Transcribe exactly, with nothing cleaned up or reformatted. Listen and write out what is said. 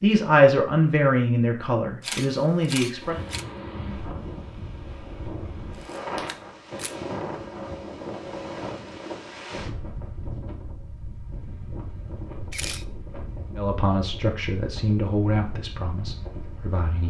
These eyes are unvarying in their color. It is only the expression. Upon a structure that seemed to hold out this promise, providing